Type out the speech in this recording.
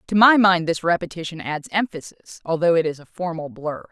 To my mind, this repetition adds emphasis, although it is a formal blur.